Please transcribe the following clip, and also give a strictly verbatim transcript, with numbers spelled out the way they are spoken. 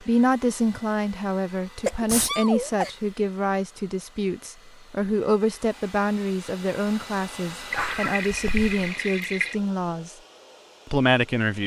Be not disinclined, however, to punish any such who give rise to disputes, or who overstep the boundaries of their own classes and are disobedient to existing laws. Diplomatic interview.